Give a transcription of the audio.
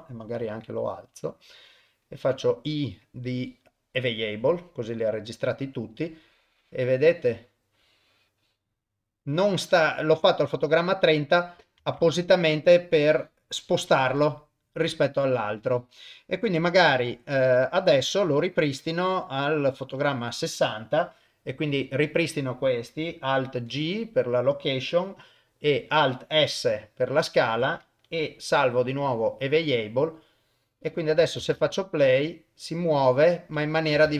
e magari anche lo alzo e faccio I di available, così li ha registrati tutti e vedete non sta, l'ho fatto al fotogramma 30 appositamente per spostarlo rispetto all'altro e quindi magari adesso lo ripristino al fotogramma 60 e quindi ripristino questi, Alt G per la location e Alt S per la scala e salvo di nuovo available e quindi adesso se faccio play si muove ma in maniera diversa.